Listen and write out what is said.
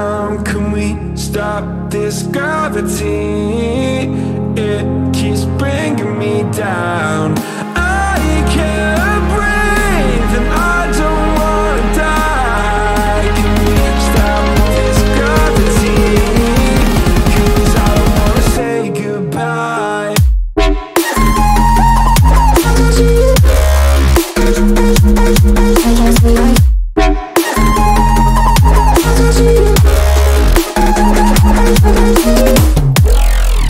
Can we stop this gravity? It keeps bringing me down. I can't breathe and I don't wanna die. Can we stop this gravity? 'Cause I don't wanna say goodbye.